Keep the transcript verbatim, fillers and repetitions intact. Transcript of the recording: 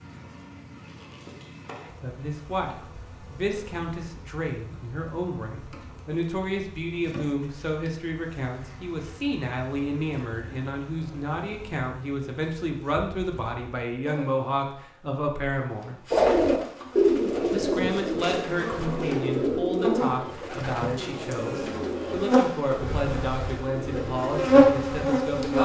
But this wife, this Countess Drade, in her own right, the notorious beauty of whom, so history recounts, he was senilely enamored, and on whose naughty account he was eventually run through the body by a young Mohawk of a paramour. Miss Grammont let her companion hold the talk about it she chose. Looking for it, replied the doctor, glancing at Paul.